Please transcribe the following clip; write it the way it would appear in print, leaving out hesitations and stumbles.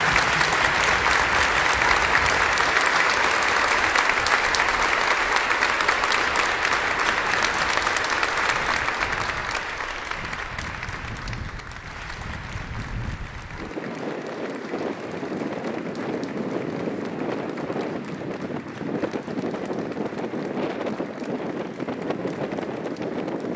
(no speech)